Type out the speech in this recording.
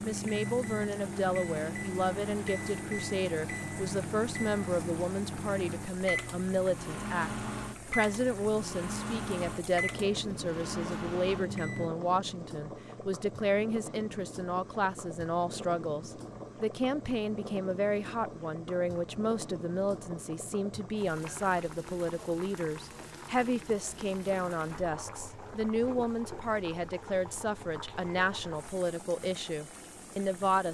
Miss Mabel Vernon of Delaware, beloved and gifted crusader, was the first member of the Woman's Party to commit a militant act. President Wilson, speaking at the dedication services of the Labor Temple in Washington, was declaring his interest in all classes and all struggles. The campaign became a very hot one, during which most of the militancy seemed to be on the side of the political leaders. Heavy fists came down on desks. The new Woman's Party had declared suffrage a national political issue. In Nevada,